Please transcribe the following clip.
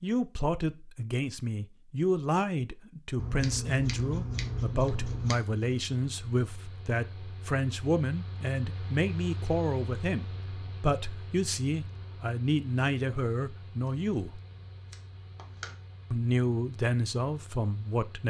You plotted against me. You lied to Prince Andrew about my relations with that French woman and made me quarrel with him. But you see, I need neither her nor you. New Denisov from What